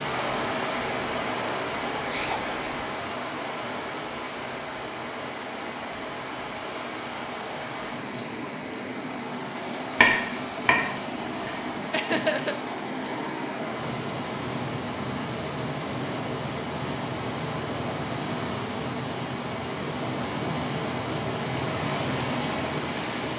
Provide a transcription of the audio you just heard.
(no speech)